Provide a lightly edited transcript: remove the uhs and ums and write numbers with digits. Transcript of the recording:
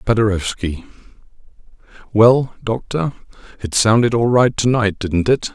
Paderewski. Well, Doctor, it sounded all right tonight, didn't it?